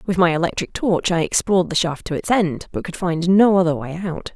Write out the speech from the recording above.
With my electric torch I explored the shaft to its end, but could find no other way out.